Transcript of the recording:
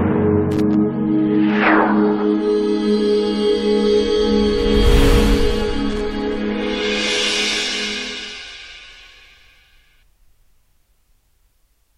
(no speech)